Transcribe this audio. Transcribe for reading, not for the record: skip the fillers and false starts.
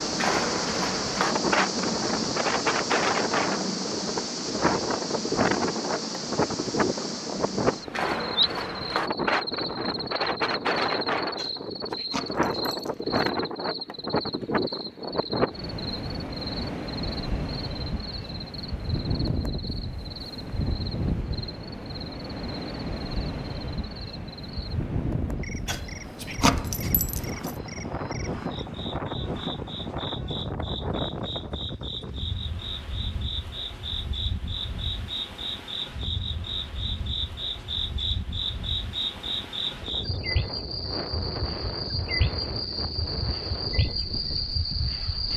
(no speech)